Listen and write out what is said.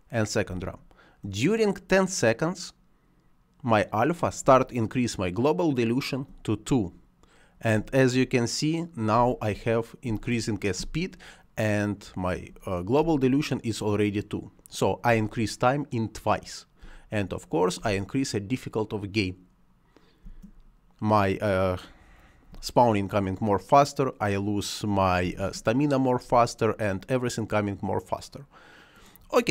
and second drum. During 10 seconds, my alpha start increase my global dilution to 2. And as you can see, now I have increasing speed and my global dilution is already 2. So I increase time in twice. And of course, I increase the difficulty of game. My spawning coming more faster, I lose my stamina more faster, and everything coming more faster.